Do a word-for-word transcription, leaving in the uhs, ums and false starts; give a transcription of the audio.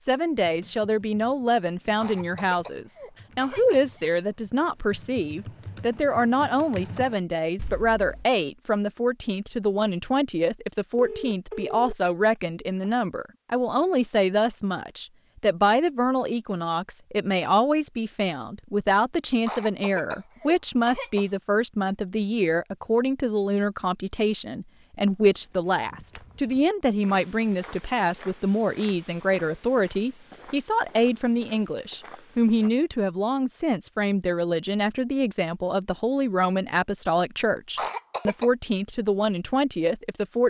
Seven days shall there be no leaven found in your houses. Now who is there that does not perceive that there are not only seven days, but rather eight, from the fourteenth to the one and twentieth, if the fourteenth be also reckoned in the number? I will only say thus much, that by the vernal equinox it may always be found, without the chance of an error, which must be the first month of the year according to the lunar computation, and which the last. To the end that he might bring this to pass with the more ease and greater authority, he sought aid from the English, whom he knew to have long since framed their religion after the example of the Holy Roman Apostolic Church. The fourteenth to the one and twentieth, if the fourteenth